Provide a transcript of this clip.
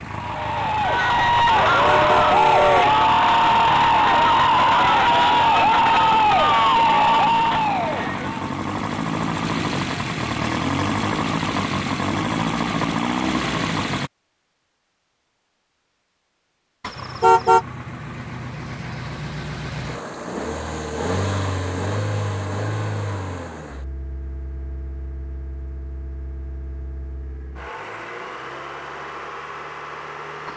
(no speech)